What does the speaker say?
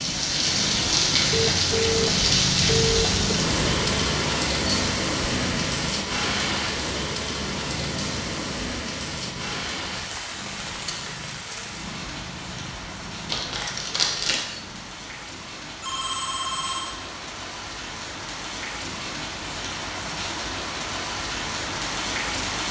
(no speech)